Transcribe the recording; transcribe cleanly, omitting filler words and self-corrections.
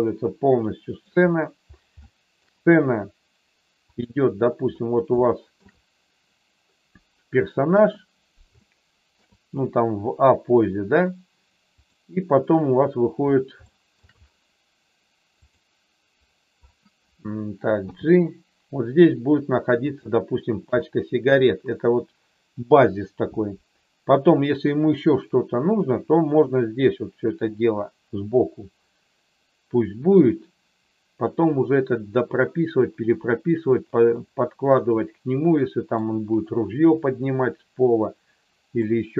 полностью сцена. Сцена идет, допустим, вот у вас персонаж, ну там в А-позе, да, и потом у вас выходит так, G. Вот здесь будет находиться, допустим, пачка сигарет. Это вот базис такой. Потом, если ему еще что-то нужно, то можно здесь вот все это дело сбоку. Пусть будет. Потом уже это допрописывать, перепрописывать, подкладывать к нему, если там он будет ружье поднимать с пола или еще